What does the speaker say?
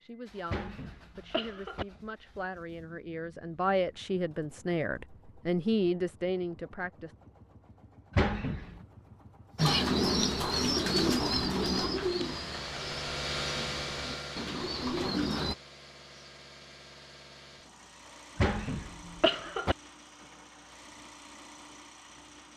She was young, but she had received much flattery in her ears, and by it she had been snared. And he, disdaining to practice